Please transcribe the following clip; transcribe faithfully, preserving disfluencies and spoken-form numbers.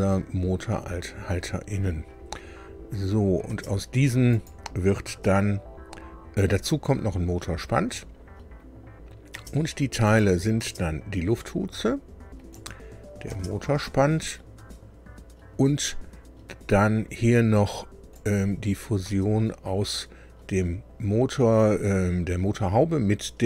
MotorhalterInnen. So, und aus diesen wird dann, äh, dazu kommt noch ein Motorspand. Und die Teile sind dann die Lufthuze, der Motorspand und dann hier noch ähm, die Fusion aus dem Motor, ähm, der Motorhaube mit